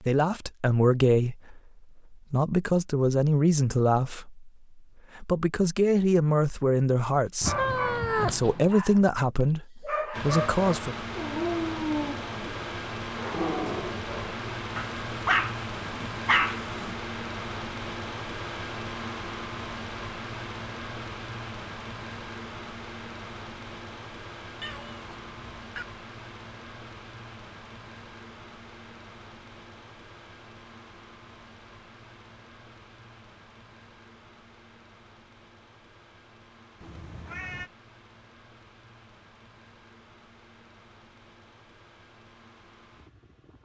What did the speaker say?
They laughed and were gay, not because there was any reason to laugh, but because gaiety and mirth were in their hearts, and so everything that happened was a cause for them.